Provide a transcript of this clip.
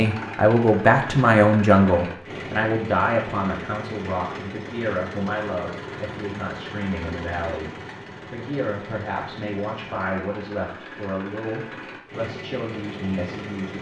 I will go back to my own jungle, and I will die upon the council rock of Bagheera, whom I love, if he is not screaming in the valley. Bagheera, perhaps, may watch by what is left for a little less chilling news than